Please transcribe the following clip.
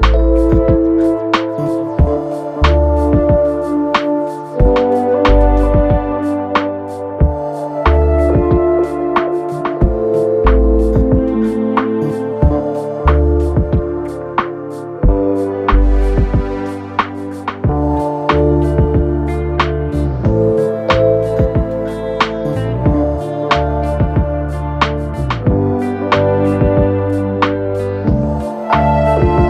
(no speech)